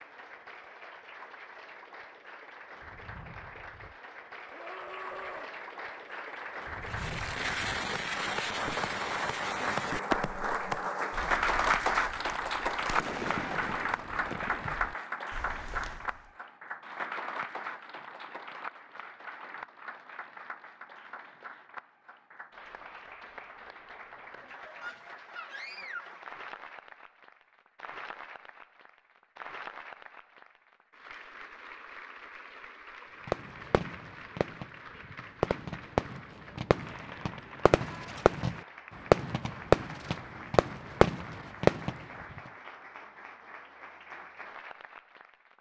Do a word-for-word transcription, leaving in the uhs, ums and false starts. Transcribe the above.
(no speech)